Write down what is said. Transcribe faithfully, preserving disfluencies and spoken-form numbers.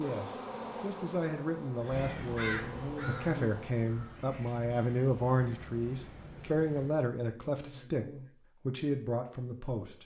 Yeah, just as I had written the last word, a Kafir came up my avenue of orange trees, carrying a letter in a cleft stick, which he had brought from the post.